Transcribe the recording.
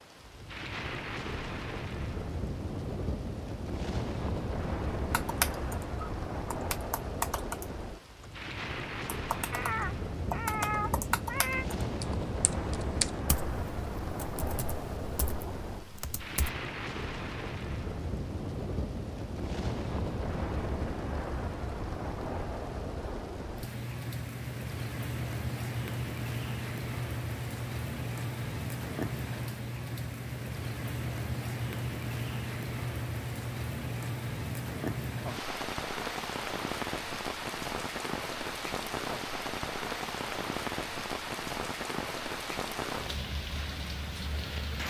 (no speech)